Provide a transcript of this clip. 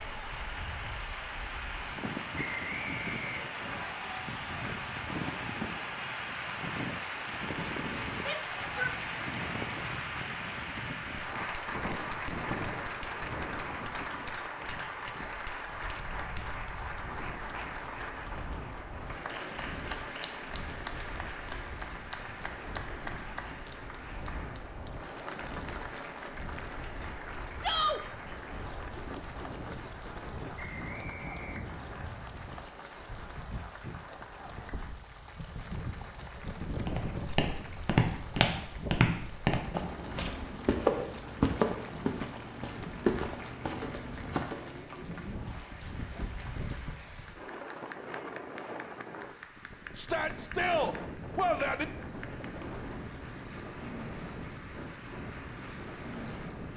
Stand still! Well then...